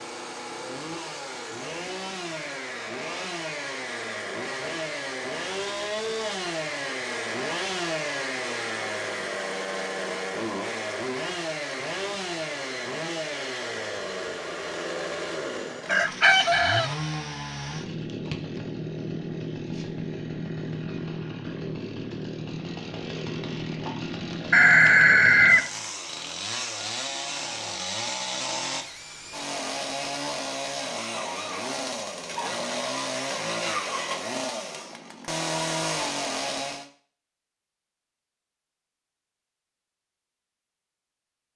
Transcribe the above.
(no speech)